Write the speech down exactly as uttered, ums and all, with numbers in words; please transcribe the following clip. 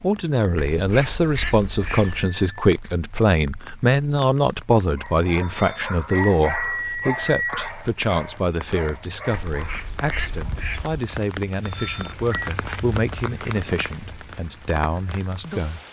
Ordinarily, unless the response of conscience is quick and plain, men are not bothered by the infraction of the law, except perchance by the fear of discovery. Accident, by disabling an efficient worker, will make him inefficient, and down he must go.